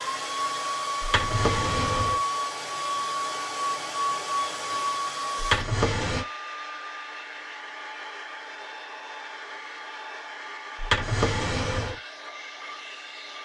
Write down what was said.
(no speech)